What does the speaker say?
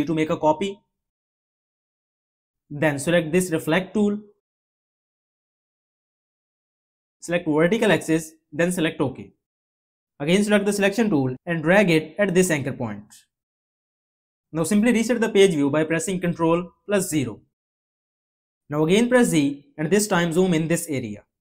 to make a copy. Then select this reflect tool. Select vertical axis, then select OK. Again select the selection tool and drag it at this anchor point. Now simply reset the page view by pressing Ctrl+0. Now again press Z and this time zoom in this area.